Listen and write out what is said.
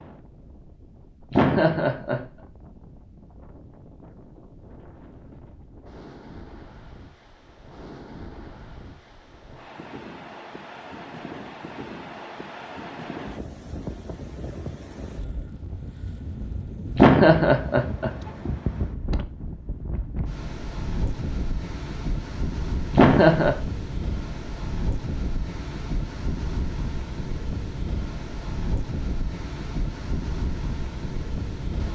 (no speech)